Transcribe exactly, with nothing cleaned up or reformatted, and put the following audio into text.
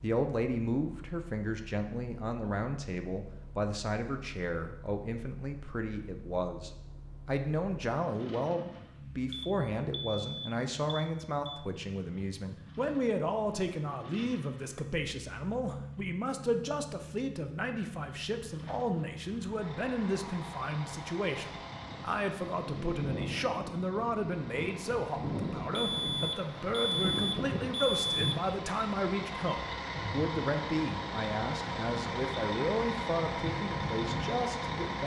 The old lady moved her fingers gently on the round table by the side of her chair. Oh, infinitely pretty it was. I'd known Jolly well beforehand it wasn't, and I saw Rangan's mouth twitching with amusement. When we had all taken our leave of this capacious animal, we mustered just a fleet of ninety-five ships of all nations who had been in this confined situation. I had forgot to put in any shot, and the rod had been made so hot with the powder that the birds were completely roasted by the time I reached home. Would the rent be? I asked, as if I really thought of taking the place just to get back.